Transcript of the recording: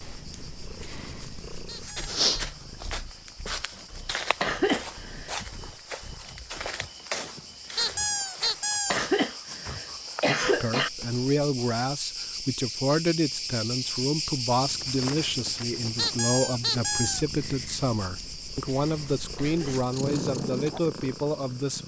Turf and real grass, which afforded its tenants room to bask deliciously in the glow of the precipitate summer. One of the screened runways of the little people of this